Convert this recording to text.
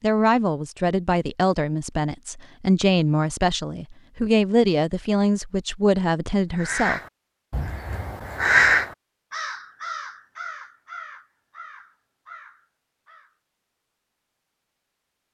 Their arrival was dreaded by the elder Miss Bennets, and Jane more especially, who gave Lydia the feelings which would have attended herself.